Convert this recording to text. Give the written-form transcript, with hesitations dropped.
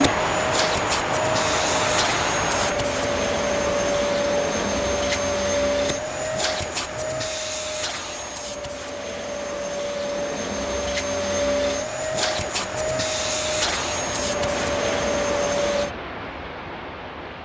(no speech)